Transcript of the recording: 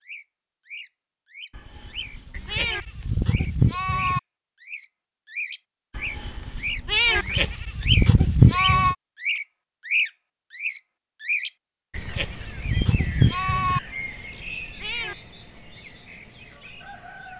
(no speech)